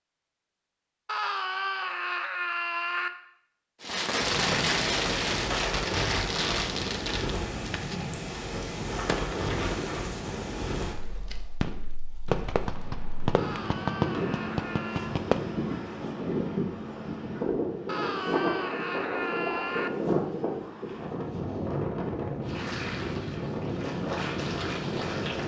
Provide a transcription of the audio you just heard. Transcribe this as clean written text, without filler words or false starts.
(no speech)